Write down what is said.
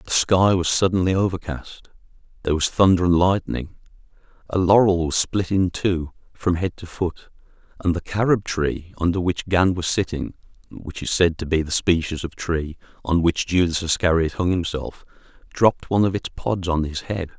The sky was suddenly overcast. There was thunder and lightning. A laurel was split in two from head to foot, and the carob tree under which Gan was sitting, which is said to be the species of tree on which Judas Iscariot hung himself, dropped one of its pods on his head.